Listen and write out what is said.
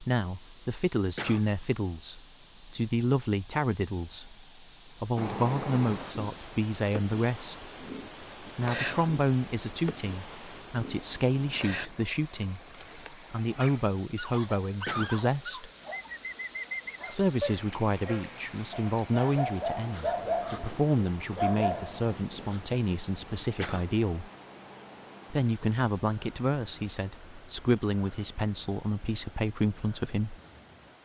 Now the fiddlers tune their fiddles to the lovely taradiddles of old Wagner, Mozart, Bizet, and the rest. Now the trombone is a-tooting out its scaly chute the shooting, and the oboe is hoboing with a zest. Services required of each must involve no injury to any. To perform them should be made the servant's spontaneous and specific ideal. "Then you can have a blanket verse," he said, scribbling with his pencil on a piece of paper in front of him.